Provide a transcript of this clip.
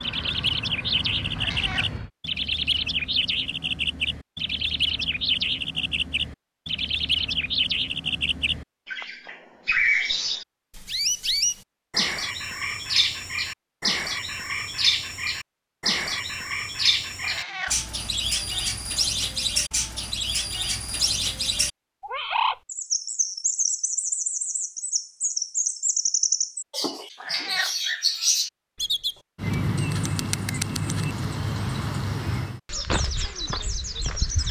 (no speech)